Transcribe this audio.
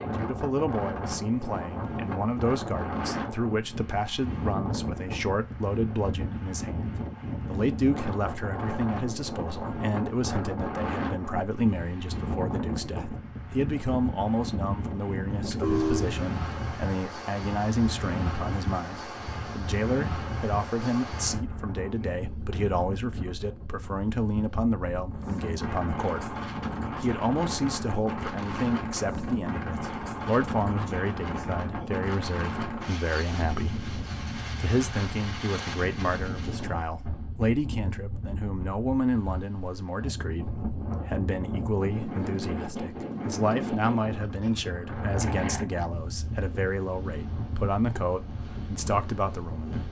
A beautiful little boy was seen playing in one of those gardens through which the passage runs with a short loaded bludgeon in his hand. The late Duke had left her everything at his disposal, and it was hinted that they had been privately married just before the Duke's death. He had become almost numb from the weariness of his position and the agonizing strain upon his mind. The jailer had offered him a seat from day to day, but he had always refused it, preferring to lean upon the rail and gaze upon the court. He had almost ceased to hope for anything except the end of it. Lord Fawn was very dignified, very reserved, and very unhappy. To his thinking, he was the great martyr of this trial. Lady Cantrip, than whom no woman in London was more discreet, had been equally enthusiastic. His life now might have been insured, as against the gallows, at a very low rate, put on the coat, and stalked about the room.